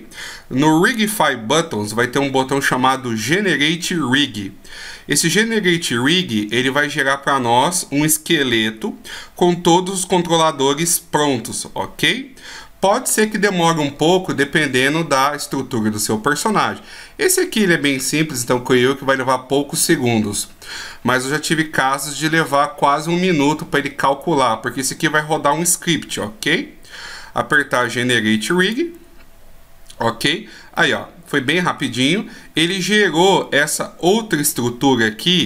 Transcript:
No Rigify Buttons vai ter um botão chamado Generate Rig. Esse Generate Rig ele vai gerar para nós um esqueleto com todos os controladores prontos, ok? Pode ser que demore um pouco dependendo da estrutura do seu personagem. Esse aqui ele é bem simples, então creio que vai levar poucos segundos. Mas eu já tive casos de levar quase 1 minuto para ele calcular, porque esse aqui vai rodar um script, ok? Apertar Generate Rig. Ok? Aí, ó, foi bem rapidinho. Ele gerou essa outra estrutura aqui